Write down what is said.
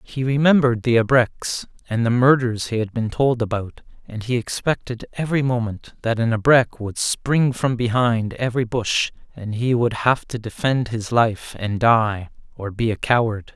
He remembered the Abreks and the murders he had been told about, and he expected every moment that an Abrek would spring from behind every bush, and he would have to defend his life and die, or be a coward.